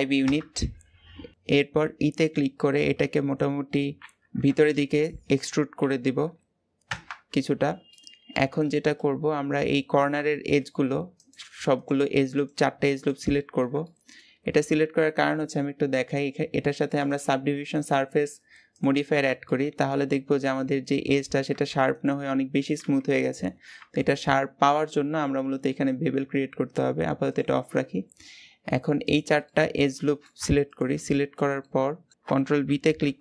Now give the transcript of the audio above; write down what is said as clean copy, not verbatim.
5 unit. এরপর ইতে click করে এটাকে মোটামুটি ভিতরের দিকে এক্সট্রুড করে দিব কিছুটা। এখন যেটা করব আমরা এই কর্নারের এজগুলো সবগুলো এজ লুপ 4টা এজ লুপ সিলেক্ট করব। এটা সিলেক্ট করার কারণ হচ্ছে আমি একটু দেখাই, এটার সাথে আমরা সাবডিভিশন সারফেস মডিফায়ার অ্যাড করি, তাহলে দেখবো যে আমাদের যে এজটা সেটা শার্প না হয়ে অনেক বেশি স্মুথ হয়ে গেছে। তো এটা শার্প পাওয়ার জন্য আমরা মূলত এখানে বেবেল ক্রিয়েট করতে হবে। আপাতত এটা অফ রাখি। এখন এই 4টা এজ লুপ সিলেক্ট করি। সিলেক্ট করার পর কন্ট্রোল বিতে ক্লিক